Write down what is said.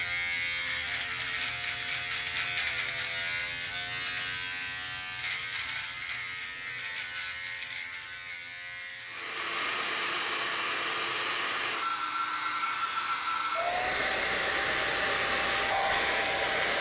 (no speech)